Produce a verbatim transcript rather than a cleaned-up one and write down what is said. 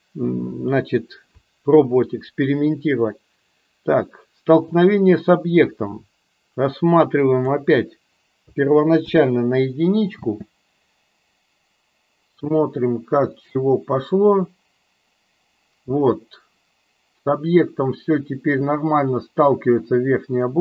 значит, пробовать экспериментировать. Так, столкновение с объектом. Рассматриваем опять первоначально на единичку. Смотрим, как чего пошло. Вот. С объектом все теперь нормально сталкивается верхняя область.